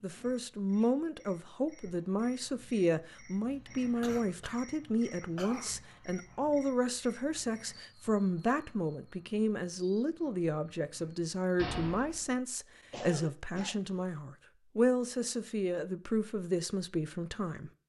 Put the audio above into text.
The first moment of hope that my Sophia might be my wife taunted me at once, and all the rest of her sex from that moment became as little the objects of desire to my sense as of passion to my heart. Well, says Sophia, the proof of this must be from time.